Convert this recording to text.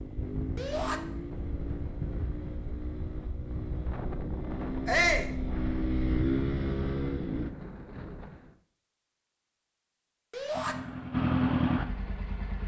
Hey!